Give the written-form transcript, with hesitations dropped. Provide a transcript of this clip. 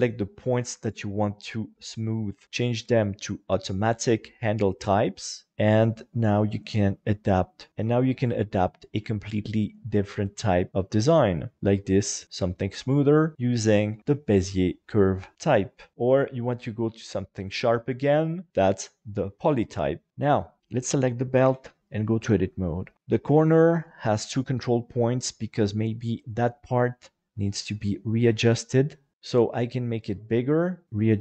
select the points that you want to smooth, change them to automatic handle types, and now you can adapt. And now you can adapt a completely different type of design, like this, something smoother using the Bezier curve type. Or you want to go to something sharp again, that's the poly type. Now let's select the belt and go to edit mode. The corner has 2 control points because maybe that part needs to be readjusted. So I can make it bigger, readjust